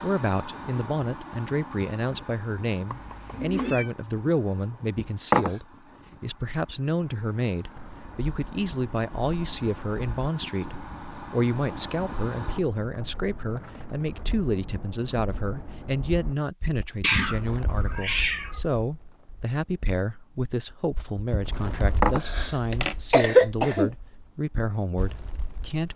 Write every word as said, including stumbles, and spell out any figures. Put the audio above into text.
whereabout, in the bonnet and drapery announced by her name, any fragment of the real woman may be concealed, is perhaps known to her maid, but you could easily buy all you see of her in Bond Street; or you might scalp her, and peel her, and scrape her, and make two Lady Tippinses out of her, and yet not penetrate the genuine article. So, the happy pair, with this hopeful marriage contract thus signed, sealed, and delivered, repair homeward. Can't